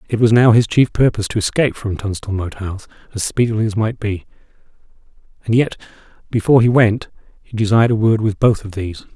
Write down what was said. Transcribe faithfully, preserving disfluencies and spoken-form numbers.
It was now his chief purpose to escape from Tunstall Moat House as speedily as might be. And yet, before he went, he desired a word with both of these.